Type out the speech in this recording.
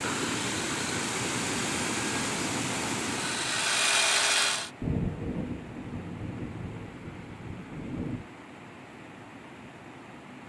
(no speech)